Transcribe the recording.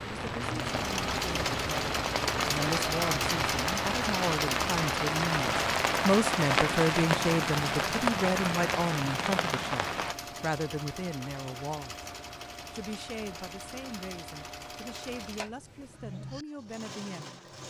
Most men prefer being shaved under the pretty red and white awning in front of the shop, rather than within narrow walls. To be shaved by the same reason that is shaved the illustrious Antonio Benevieni,